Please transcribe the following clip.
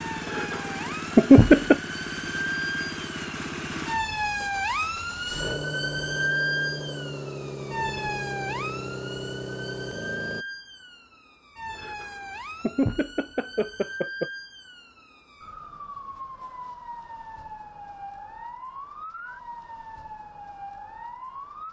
(no speech)